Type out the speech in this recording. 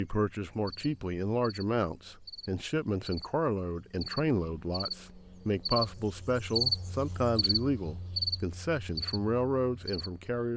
be purchased more cheaply in large amounts, and shipments in carload and trainload lots make possible special, sometimes illegal, concessions from railroads and from carriers